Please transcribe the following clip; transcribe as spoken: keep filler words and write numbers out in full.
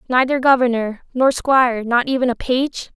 neither governor, nor squire, not even a page?